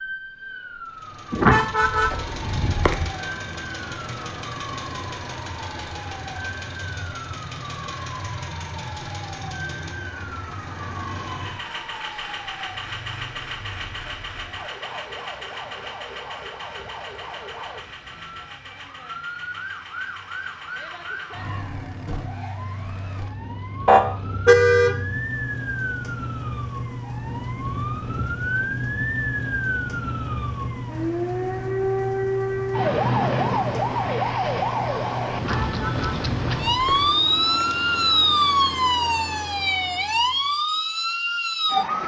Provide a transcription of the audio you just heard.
(no speech)